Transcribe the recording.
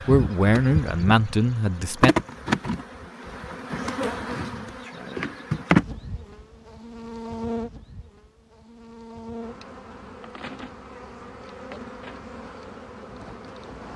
where Werner and Manton had dispensed.